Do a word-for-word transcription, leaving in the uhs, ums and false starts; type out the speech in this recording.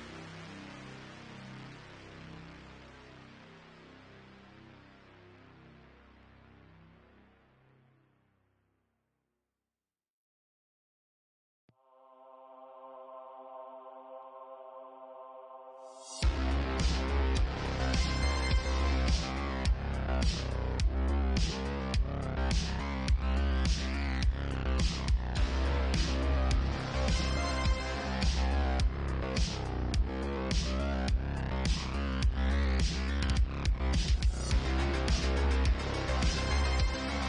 (no speech)